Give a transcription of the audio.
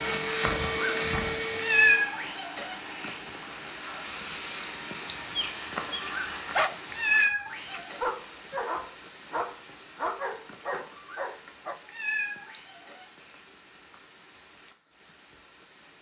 (no speech)